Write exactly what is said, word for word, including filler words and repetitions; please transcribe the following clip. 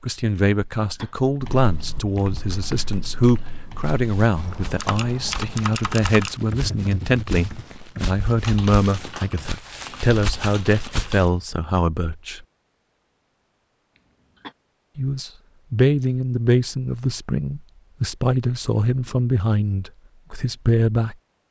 Christian Weber cast a cold glance towards his assistants, who, crowding around with their eyes sticking out of their heads, were listening intently, and I heard him murmur, "Agatha, tell us how death befell Sir Howard Birch." "He was bathing in the basin of the spring. The spider saw him from behind, with his bare back,